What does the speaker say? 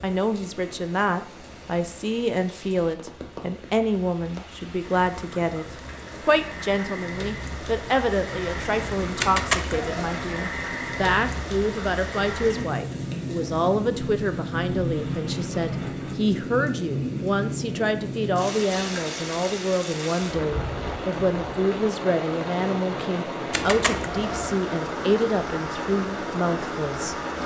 I know he's rich in that. I see and feel it, and any woman should be glad to get it." "Quite gentlemanly, but evidently a trifle intoxicated, my dear." Back flew the butterfly to his wife, who was all of a twitter behind a leaf, and she said, "He heard you. Once he tried to feed all the animals in all the world in one day, but when the food was ready an animal came out of the deep sea and ate it up in 3 mouthfuls."